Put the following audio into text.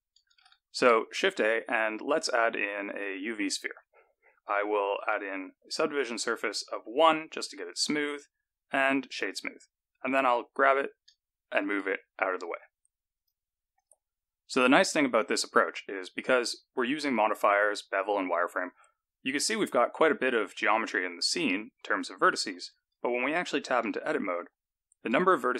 So Shift-A, and let's add in a UV sphere. I will add in a subdivision surface of 1 just to get it smooth, and shade smooth. And then I'll grab it and move it out of the way. So the nice thing about this approach is because we're using modifiers, bevel, and wireframe, you can see we've got quite a bit of geometry in the scene in terms of vertices, but when we actually tab into edit mode, the number of vertices